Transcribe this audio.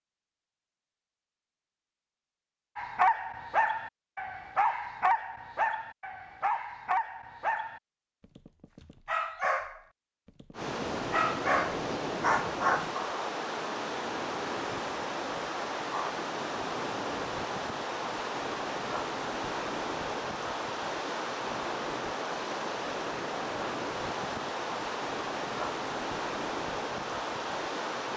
(no speech)